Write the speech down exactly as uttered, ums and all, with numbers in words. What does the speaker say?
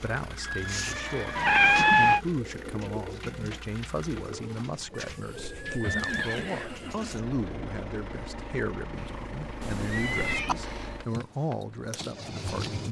But Alice stayed near the shore, and who should come along but Nurse Jane Fuzzy Wuzzy, the muskrat nurse, who was out for a walk. Alice and Lulu had their best hair ribbons on, and their new dresses, and were all dressed up for the party.